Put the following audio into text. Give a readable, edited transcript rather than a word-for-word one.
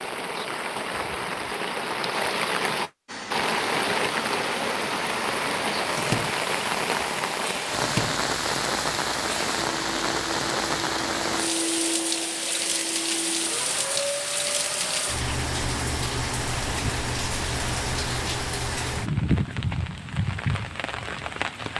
(no speech)